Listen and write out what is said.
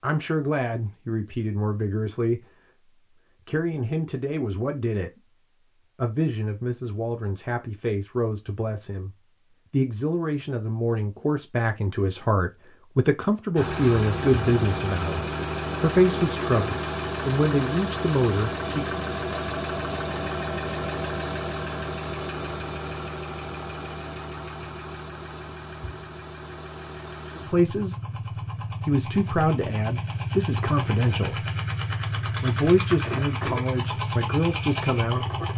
"I'm sure glad," he repeated more vigorously. "Carrying him to day was what did it." A vision of Mrs. Waldron's happy face rose to bless him. The exhilaration of the morning coursed back into his heart, with a comfortable feeling of good business about it. Her face was troubled, and when they reached the motor, places, he was too proud to add, "This is confidential. My boys just entered college. My girls just come out.